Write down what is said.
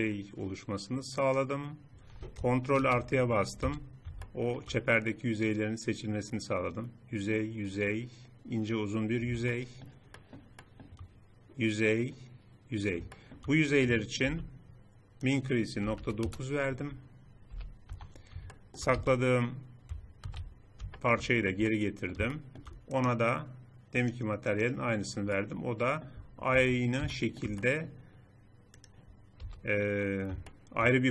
oluşmasını sağladım. Ctrl artıya bastım. O çeperdeki yüzeylerin seçilmesini sağladım. Yüzey, yüzey, ince uzun bir yüzey, yüzey, yüzey. Bu yüzeyler için min crease'i 0.9 verdim. Sakladığım parçayı da geri getirdim. Ona da deminki materyalin aynısını verdim. O da aynı şekilde ayrı bir